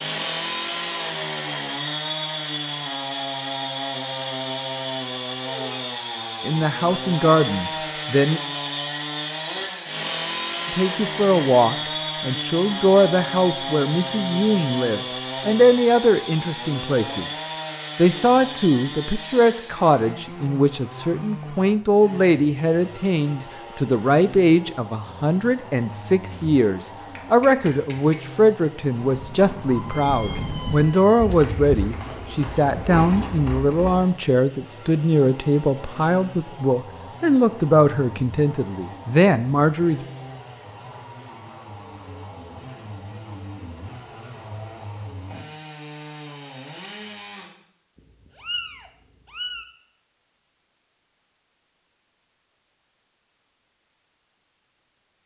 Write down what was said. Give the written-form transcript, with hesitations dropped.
in the house and garden. Then take you for a walk and show Dora the house where Mrs. Ewing lived and any other interesting places. They saw, too, the picturesque cottage in which a certain quaint old lady had attained to the ripe age of 106 years, a record of which Fredericton was justly proud. When Dora was ready, she sat down in the little armchair that stood near a table piled with books and looked about her contentedly. Then Marjorie's